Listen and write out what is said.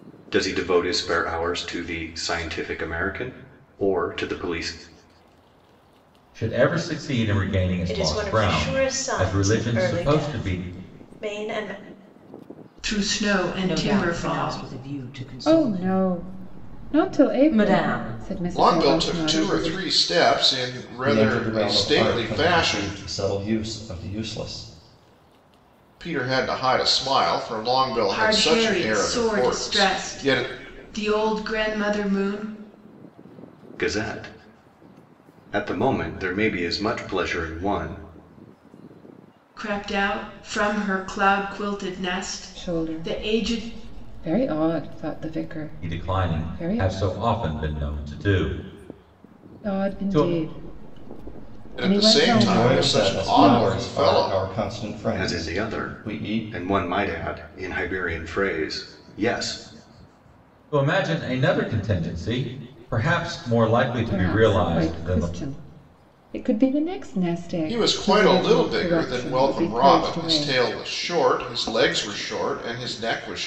Does he devote his spare hours to the Scientific American or to the police? Should ever succeed in regaining its lost ground, as religion is supposed to be. Maine and through snow and timber falls. Oh no, not till April, Madame, said Mrs. Longueville took 2 or 3 steps in rather a stately fashion to settle use of the useless. Peter had to hide a smile, for Longueville had such an air of importance. Yet the old grandmother moon. Gazette. At the moment, there may be as much pleasure in one. Crept out from her cloud-quilted nest. Shoulder. The aged... Very odd, thought the vicar. Declining, has so often been known to do. Odd indeed. And at the same time, such an odd fellow, our constant friends. As in the other. We eat. And one might add, in Hibernian phrase, yes. To imagine another contingency, perhaps more likely to be realized than the... It could be the next nest egg. He was quite a little bigger than Welcome Robin. His tail was short, his legs were short, and his neck was